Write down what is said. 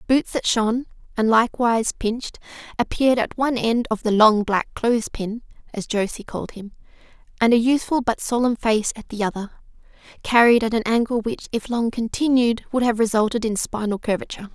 Boots that shone, and likewise pinched, appeared at one end of the long black clothespin, as Josie called him, and a youthful but solemn face at the other, carried at an angle which, if long continued, would have resulted in spinal curvature.